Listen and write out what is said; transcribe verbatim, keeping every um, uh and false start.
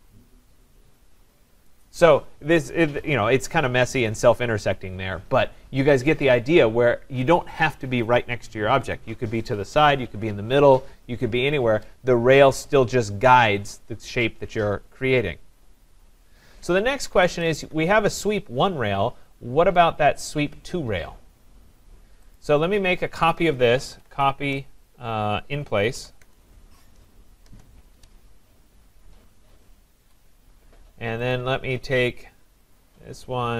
So this, it, you know, it's kind of messy and self-intersecting there, but you guys get the idea where you don't have to be right next to your object. You could be to the side, you could be in the middle, you could be anywhere. The rail still just guides the shape that you're creating. So the next question is, we have a sweep one rail. What about that sweep two rail? So let me make a copy of this, copy uh, in place. And then let me take this one.